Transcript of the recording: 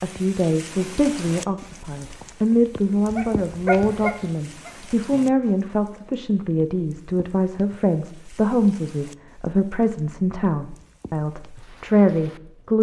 A few days were busily occupied amid the number of raw documents before Marian felt sufficiently at ease to advise her friends, the Holmeses, of her presence in town. Trary,